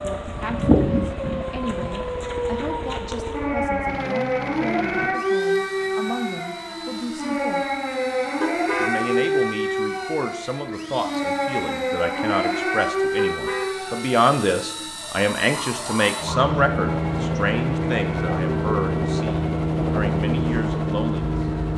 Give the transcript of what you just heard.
Absolutely. Anyway, I hope that just the presence of one among them will do some good. It may enable me to record some of the thoughts and feelings that I cannot express to anyone. But beyond this, I am anxious to make some record of the strange things that I have heard and seen during many years of loneliness